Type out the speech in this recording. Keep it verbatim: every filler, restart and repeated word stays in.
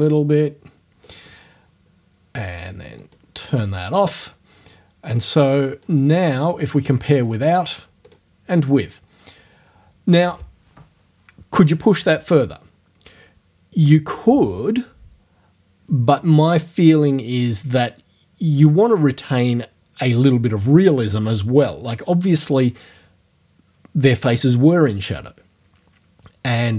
little bit, and then turn that off. And so now if we compare without and with, now could you push that further? You could, but my feeling is that you want to retain a little bit of realism as well. Like obviously their faces were in shadow, and